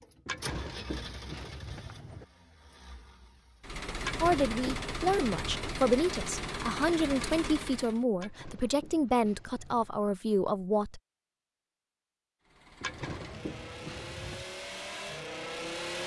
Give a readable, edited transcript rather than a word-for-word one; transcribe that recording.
Or did we learn much? For beneath us, 120 feet or more, the projecting bend cut off our view of what